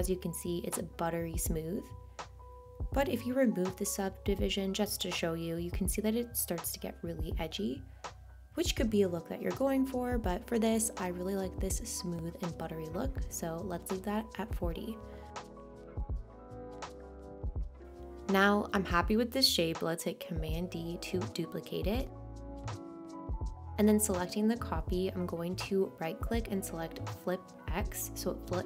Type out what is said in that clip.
As you can see, it's buttery smooth. But if you remove the subdivision, just to show you, you can see that it starts to get really edgy, which could be a look that you're going for, but for this, I really like this smooth and buttery look, so let's leave that at 40. Now, I'm happy with this shape. Let's hit Command D to duplicate it. And then selecting the copy, I'm going to right click and select Flip X, so it